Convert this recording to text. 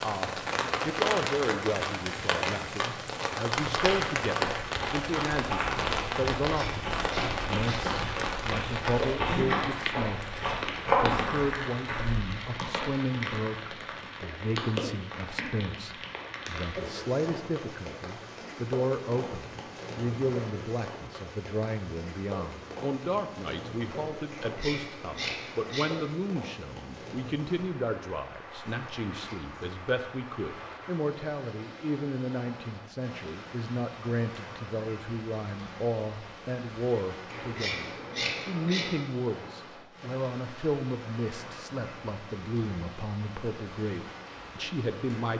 It's all very well, he was laughing, as we strolled together into an antechamber that was unoccupied. Yes, like a bubble filled with snow. The third white gleam of swimming broke the vacancy of space. Without the slightest difficulty, the door opened, revealing the blackness of the drawing room beyond. On dark nights we halted at post houses, but when the moon shone, we continued our drive, snatching sleep as best we could. Immortality, even in the 19th century, is not granted to those who rhyme awe and war together. In reeking woods, whereon a film of mist slept like the bloom upon the purple grape. She had been my